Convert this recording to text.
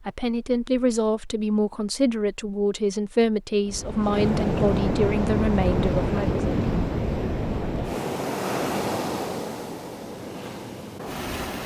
I penitently resolved to be more considerate toward his infirmities of mind and body during the remainder of my visit.